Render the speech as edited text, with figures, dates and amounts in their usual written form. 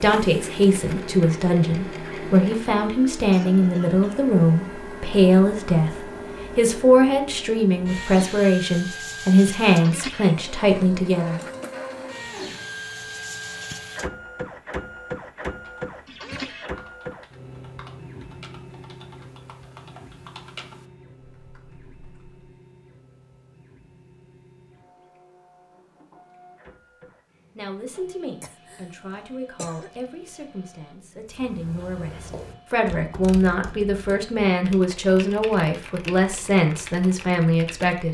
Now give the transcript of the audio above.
Dantes hastened to his dungeon, where he found him standing in the middle of the room, pale as death, his forehead streaming with perspiration, and his hands clenched tightly together. Now listen to me, and try to recall every circumstance attending your arrest. Frederick will not be the first man who has chosen a wife with less sense than his family expected.